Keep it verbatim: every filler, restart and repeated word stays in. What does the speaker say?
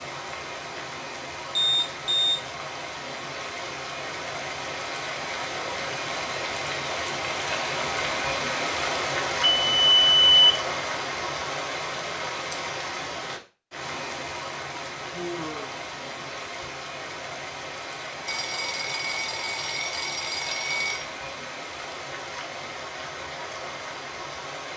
(no speech)